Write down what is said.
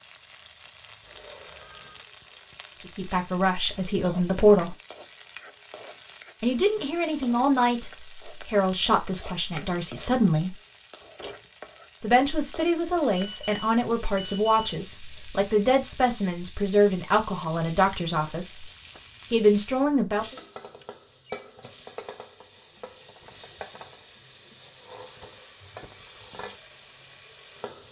to keep back the rush as he opened the portal. "And you didn't hear anything all night?" Carol shot this question at Darcy suddenly. The bench was fitted with a lathe, and on it were parts of watches, like the dead specimens preserved in alcohol in a doctor's office. He had been strolling about the...